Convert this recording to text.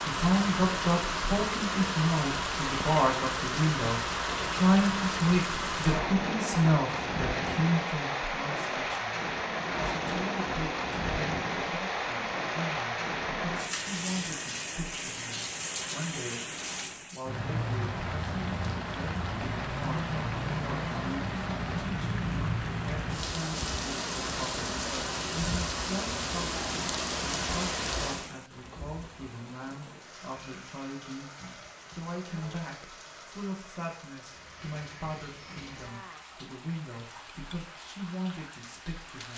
Tom got caught poking his nose through the bars of the window, trying to sniff the cooking smells that came from Tom's kitchen. As he turned the book to read the chapter again, he wanted to speak to him. One day, while Edward was reading a very big part of the book, the kitchen door ever so slightly opened, and a strong thought as recalled to the man of the trilogy, "So I came back, full of sadness, to my father's kingdom, to the window, because she wanted to speak to him."